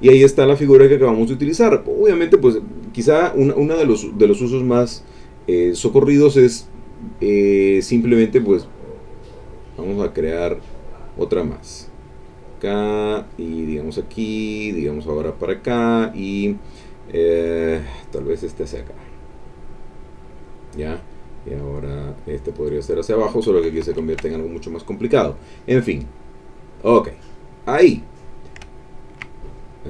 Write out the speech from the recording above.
Y ahí está la figura que acabamos de utilizar. Obviamente, pues quizá uno de los usos más socorridos es simplemente, pues, vamos a crear otra más. Acá, y digamos aquí, digamos ahora para acá, y tal vez este hacia acá. Ya. Y ahora este podría ser hacia abajo, solo que aquí se convierte en algo mucho más complicado. En fin. Ok. Ahí.